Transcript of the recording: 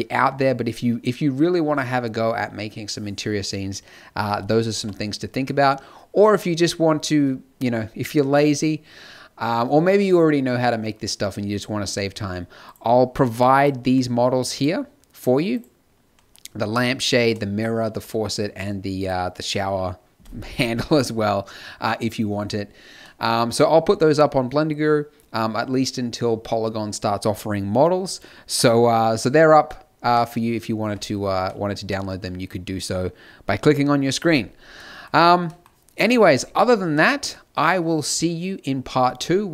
out there, but if you really want to have a go at making some interior scenes, those are some things to think about. Or if you just want to, you know, if you're lazy, or maybe you already know how to make this stuff and you just want to save time, I'll provide these models here for you: the lampshade, the mirror, the faucet, and the shower handle as well, if you want it. So I'll put those up on Blender Guru, at least until Polygon starts offering models. So they're up for you. If you wanted to download them, you could do so by clicking on your screen. Anyways, other than that, I will see you in part 2.